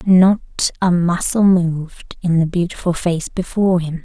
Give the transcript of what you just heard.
Not a muscle moved in the beautiful face before him.